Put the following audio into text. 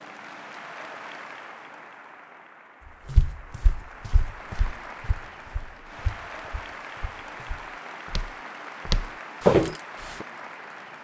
(no speech)